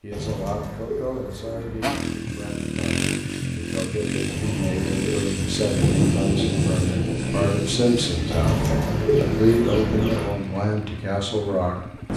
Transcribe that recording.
Hier is al aardig ook al, dat zei ik. Dat dit in 70,000 part of Simpson Town. The lead opened on land to Castle Rock.